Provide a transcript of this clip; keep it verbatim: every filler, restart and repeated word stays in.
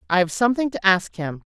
I have something to ask him.